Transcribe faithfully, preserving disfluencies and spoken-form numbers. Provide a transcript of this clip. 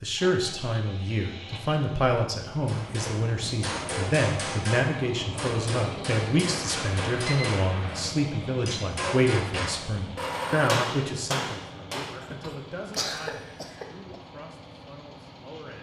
The surest time of year to find the pilots at home is the winter season, and then, with navigation frozen up, they have weeks to spend drifting along in sleepy village life, waiting for the spring. Ground, which is something for a river, until a dozen islands, we will cross the funnel's lower end.